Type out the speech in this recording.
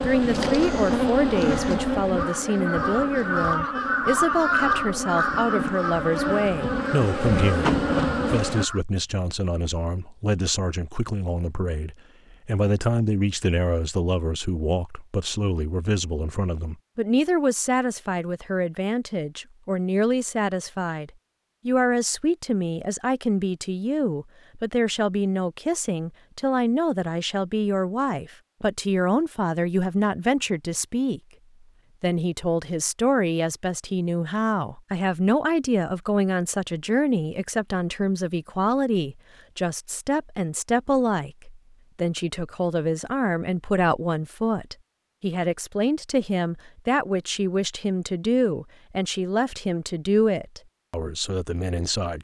During the 3 or 4 days which followed the scene in the billiard room, Isabel kept herself out of her lover's way. No, come here. Festus, with Miss Johnson on his arm, led the sergeant quickly along the parade, and by the time they reached the Narrows, the lovers, who walked but slowly, were visible in front of them. But neither was satisfied with her advantage, or nearly satisfied. "You are as sweet to me as I can be to you, but there shall be no kissing till I know that I shall be your wife. But to your own father you have not ventured to speak." Then he told his story as best he knew how. "I have no idea of going on such a journey except on terms of equality, just step and step alike." Then she took hold of his arm and put out one foot. He had explained to him that which she wished him to do, and she left him to do it. So that the men inside